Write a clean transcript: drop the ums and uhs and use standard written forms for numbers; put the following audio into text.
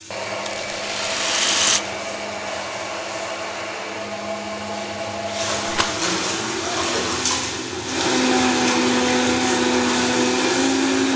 (no speech)